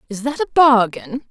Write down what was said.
Is that a bargain?